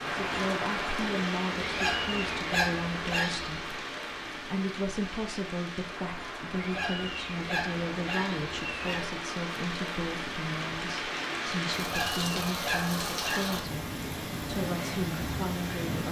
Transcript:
It drove Anthony and Margaret to the cruise together on the doorstep, and it was impossible but that the recollection of the day of the riot should force itself into both their minds, since she could feel the misfeelings of cruelty towards him the following day